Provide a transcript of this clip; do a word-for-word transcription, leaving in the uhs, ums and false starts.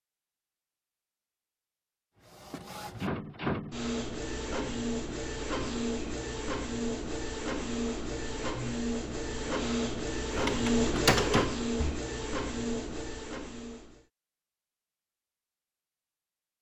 (no speech)